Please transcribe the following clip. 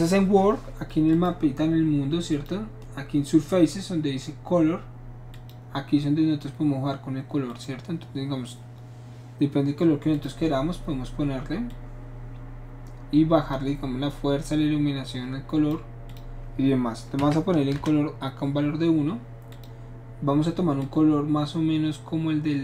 Es en Word, aquí en el mapita en el mundo, ¿cierto? Aquí en Surfaces, donde dice Color, aquí es donde nosotros podemos jugar con el color, ¿cierto? Entonces, digamos, depende del color que nosotros queramos, podemos ponerle y bajarle, digamos, la fuerza, la iluminación, el color y demás. Entonces vamos a ponerle en color acá un valor de 1. Vamos a tomar un color más o menos como el del